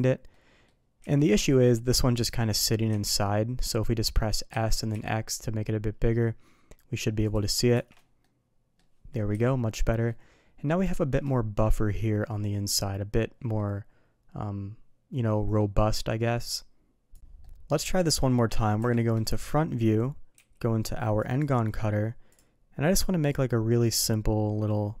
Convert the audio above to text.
it. And the issue is this one just kind of sitting inside. So if we just press S and then X to make it a bit bigger, we should be able to see it. There we go, much better. And now we have a bit more buffer here on the inside, a bit more, you know, robust, I guess. Let's try this one more time. We're going to go into front view, go into our Ngon cutter, and I just want to make like a really simple little